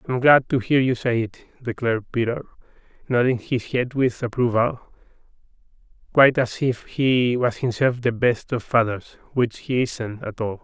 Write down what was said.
"I'm glad to hear you say it," declared Peter, nodding his head with approval, quite as if he was himself the best of fathers, which he isn't at all.